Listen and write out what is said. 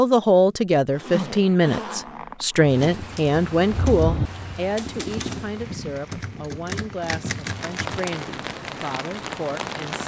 the whole together 15 minutes. Strain it, and when cool, add to each pint of syrup a wine glass of French brandy, bottle, cork, and